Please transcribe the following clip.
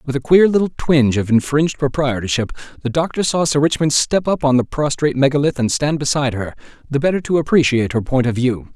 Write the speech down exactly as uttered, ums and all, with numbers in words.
With a queer little twinge of infringed proprietorship, the doctor saw Sir Richmond step up on the prostrate megalith and stand beside her, the better to appreciate her point of view.